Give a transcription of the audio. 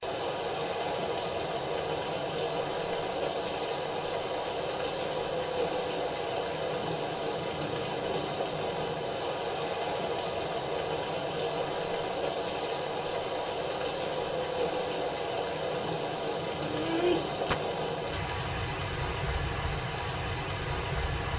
(no speech)